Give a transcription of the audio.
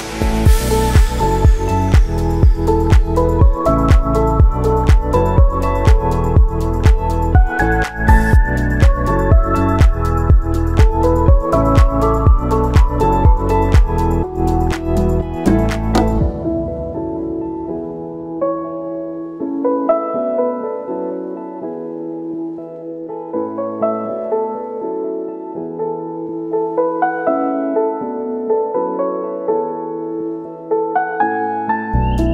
(no speech)